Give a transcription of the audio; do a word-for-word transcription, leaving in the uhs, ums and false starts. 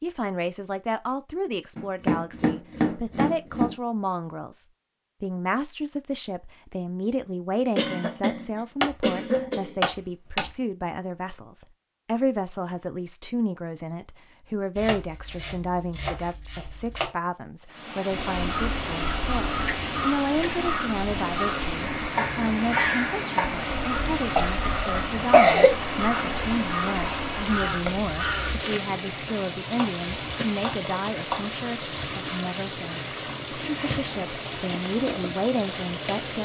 You find races like that all through the explored galaxy. Pathetic cultural mongrels. Being masters of the ship, they immediately weighed anchor and set sail from the port, lest they should be pursued by other vessels. Every vessel has at least two Negroes in it, who are very dexterous in diving to the depth of six fathoms, where they find good store of coal. In the lands that are surrounded by this sea, you find Mexican whitechapel and other things that serve for dining, not just changing yarn, and would be more, if we had the skill of the Indians, who make a dye or tincture that never fails. Once at the ship, they immediately weighed anchor and set sail